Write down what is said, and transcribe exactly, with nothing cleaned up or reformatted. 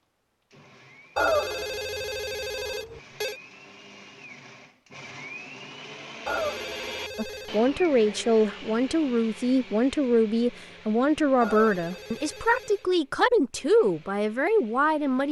One to Rachel, one to Ruthie, one to Ruby, and one to Roberta. It's practically cut in two by a very wide and muddy